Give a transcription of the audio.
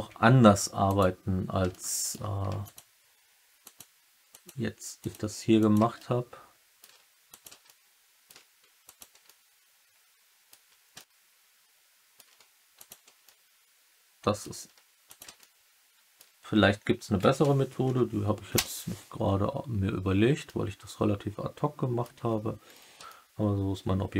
anders arbeiten, als jetzt ich das hier gemacht habe. Das ist, vielleicht gibt es eine bessere Methode, die habe ich jetzt nicht gerade mir überlegt, weil ich das relativ ad hoc gemacht habe. Aber so ist mein Objekt.